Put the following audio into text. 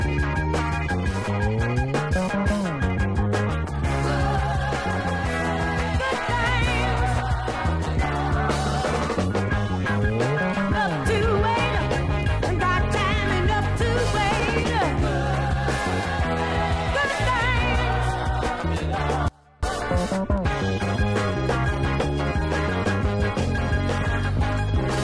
(no speech)